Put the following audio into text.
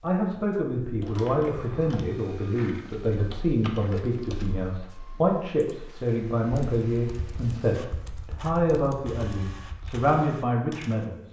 I have spoken with people who either pretended or believed that they had seen from the Pic du Finiels white ships sailing by Montpellier and Sèvres, high above the Allier, surrounded by rich meadows.